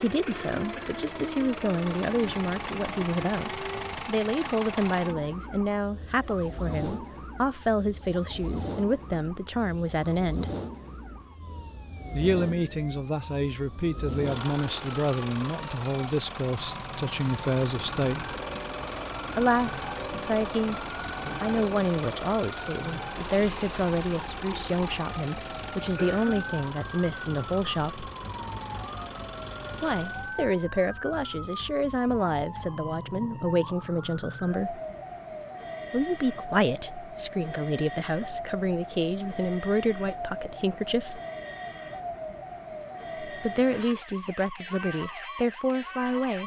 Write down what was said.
He did so, but just as he was going, the others remarked what he was about. They laid hold of him by the legs, and now, happily for him, off fell his fatal shoes, and with them the charm was at an end. The yearly meetings of that age repeatedly admonished the brethren not to hold discourse touching affairs of state. Alas, sighed he, I know one in which all is stable, but there sits already a spruce young shopman, which is the only thing that's amiss in the whole shop. Why, there is a pair of galoshes, as sure as I'm alive, said the watchman, awaking from a gentle slumber. Will you be quiet? Screamed the lady of the house, covering the cage with an embroidered white pocket handkerchief. But there at least is the breath of liberty, therefore fly away.